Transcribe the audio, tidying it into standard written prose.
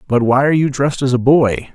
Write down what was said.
But why are you dressed as a boy?